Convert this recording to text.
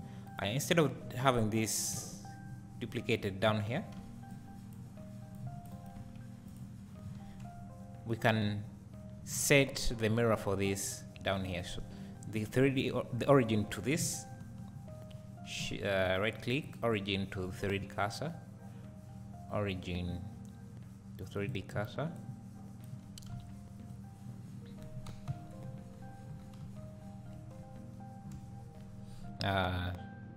Instead of having this duplicated down here, we can set the mirror for this down here. So the 3D the origin to this, right click, origin to 3D cursor, origin to 3D cursor.